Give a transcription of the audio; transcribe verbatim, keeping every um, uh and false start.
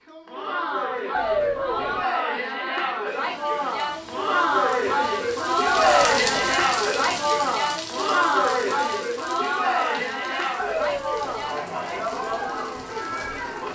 (no speech)